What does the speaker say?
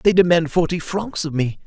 They demand 40 francs of me.